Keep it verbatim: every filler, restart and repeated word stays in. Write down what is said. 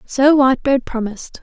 So Whitebird promised.